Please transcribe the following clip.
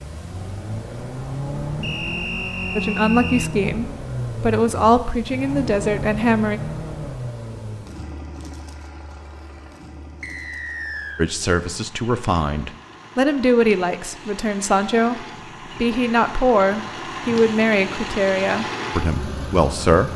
Such an unlucky scheme, but it was all preaching in the desert and hammering. Bridge service is too refined. Let him do what he likes, returned Sancho. Be he not poor, he would marry Quiteria. For him. Well, sir?